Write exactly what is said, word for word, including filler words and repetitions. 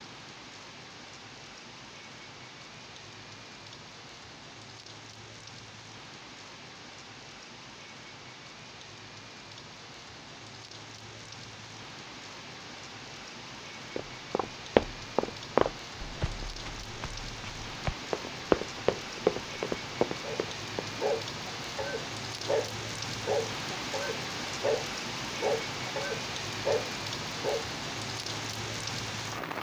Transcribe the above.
(no speech)